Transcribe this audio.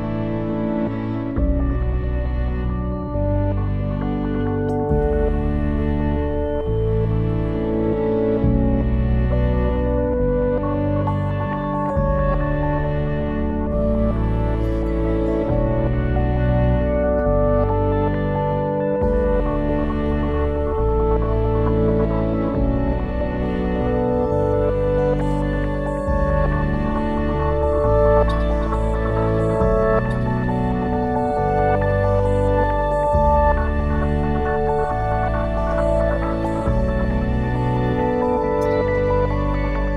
(no speech)